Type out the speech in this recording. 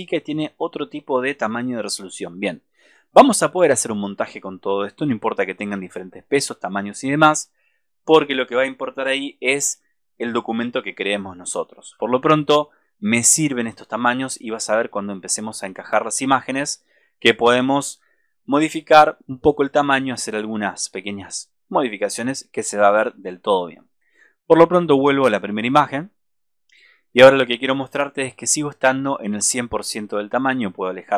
y que tiene otro tipo de tamaño de resolución. Bien, vamos a poder hacer un montaje con todo esto, no importa que tengan diferentes pesos, tamaños y demás, porque lo que va a importar ahí es el documento que creemos nosotros. Por lo pronto me sirven estos tamaños y vas a ver cuando empecemos a encajar las imágenes que podemos modificar un poco el tamaño, hacer algunas pequeñas modificaciones que se va a ver del todo bien. Por lo pronto vuelvo a la primera imagen y ahora lo que quiero mostrarte es que sigo estando en el 100% del tamaño, puedo alejar